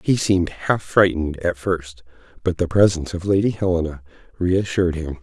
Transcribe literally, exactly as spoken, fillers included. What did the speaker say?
He seemed half frightened at first, but the presence of Lady Helena reassured him.